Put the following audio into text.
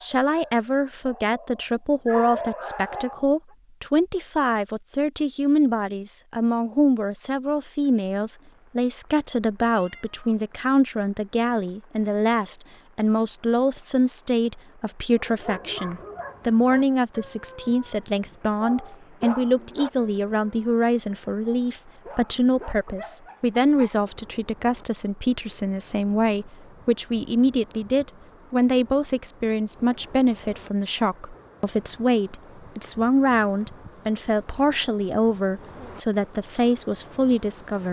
Shall I ever forget the triple horror of that spectacle? 25 or 30 human bodies, among whom were several females, lay scattered about between the counter and the galley in the last and most loathsome state of putrefaction. The morning of the 16th at length dawned, and we looked eagerly around the horizon for relief, but to no purpose. We then resolved to treat Augustus and Peters in the same way, which we immediately did, when they both experienced much benefit from the shock of its weight. It swung round and fell partially over, so that the face was fully discovered.